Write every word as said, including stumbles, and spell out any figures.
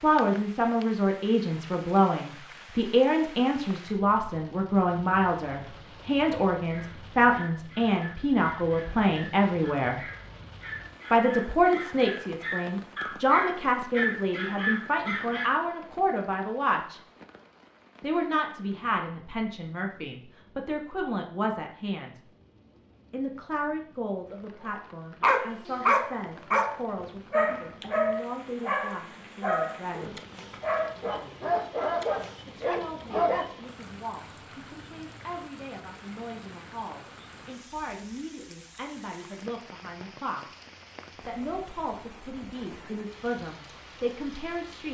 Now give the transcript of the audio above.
Flowers and summer resort agents were blowing. The errand answers to Lawson were growing milder. Hand organs, fountains, and pinochle were playing everywhere. "By the deported snakes!" he exclaimed. "John the castrated lady had been fighting for an hour and a quarter by the watch." They were not to be had in the pension Murphy, but their equivalent was at hand. In the cloury gold of the platform I saw his fez and corals reflected in an elongated black of fluid red. The two old ladies, Missus Walsh, who complained every day about the noise in the halls, inquired immediately if anybody had looked behind the clock. That no pulse of pity beat in his bosom, they compared streets